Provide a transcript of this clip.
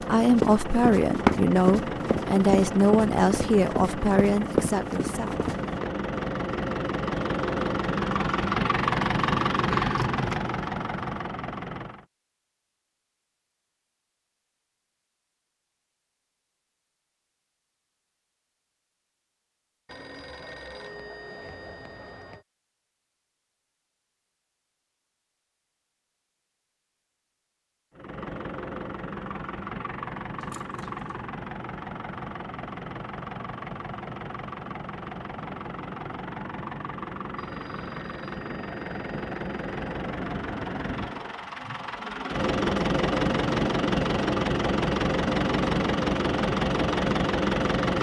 I am of Parian, you know, and there is no one else here of Parian except yourself.